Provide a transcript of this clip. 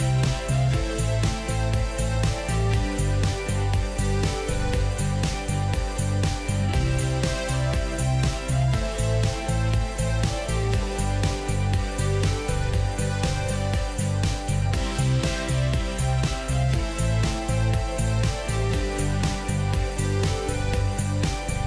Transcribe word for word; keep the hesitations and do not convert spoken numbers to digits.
(no speech)